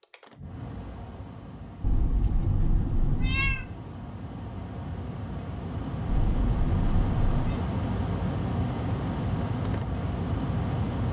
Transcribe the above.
(no speech)